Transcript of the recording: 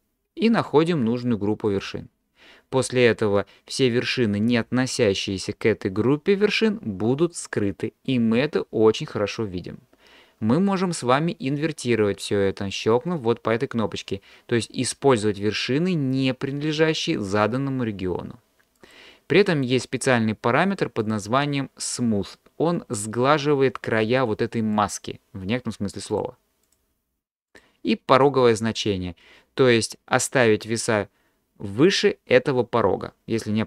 и находим нужную группу вершин. После этого все вершины, не относящиеся к этой группе вершин, будут скрыты, и мы это очень хорошо видим. Мы можем с вами инвертировать все это, щелкнув вот по этой кнопочке, то есть использовать вершины, не принадлежащие заданному региону. При этом есть специальный параметр под названием Smooth. Он сглаживает края вот этой маски, в некотором смысле слова. И пороговое значение, то есть оставить веса выше этого порога. Если